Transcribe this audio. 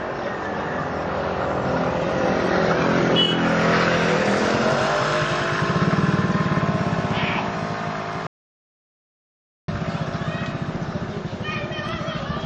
(no speech)